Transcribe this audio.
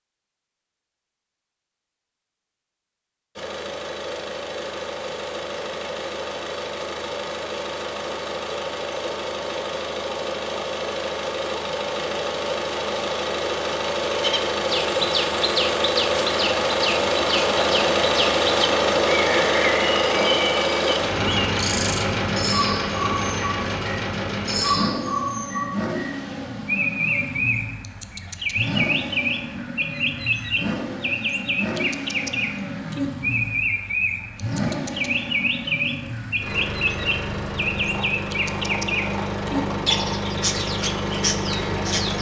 (no speech)